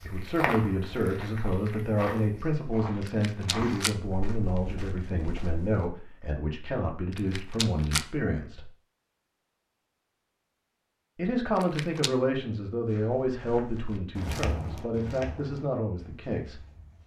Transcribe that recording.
It would certainly be absurd to suppose that there are innate principles in the sense that babies are born with the knowledge of everything which men know, and which cannot be deduced from one inexperienced. It is common to think of relations as though they are always held between two terms, but in fact this is not always the case.